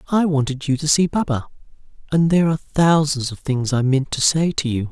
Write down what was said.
I wanted you to see Baba, and there are thousands of things I meant to say to you.